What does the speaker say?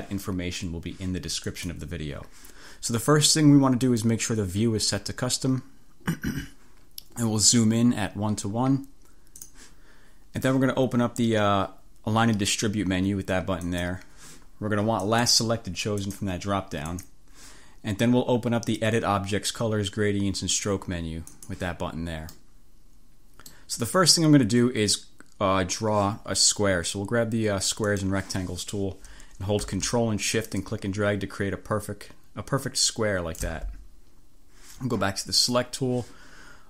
information will be in the description of the video. So the first thing we want to do is make sure the view is set to custom. And we'll zoom in at 1:1. And then we're going to open up the Align and Distribute menu with that button there. We're going to want Last Selected chosen from that drop down. And then we'll open up the Edit Objects, Colors, Gradients, and Stroke menu with that button there. So the first thing I'm going to do is draw a square. So we'll grab the Squares and Rectangles tool and hold Control and Shift and click and drag to create a perfect square like that. I'll go back to the Select tool,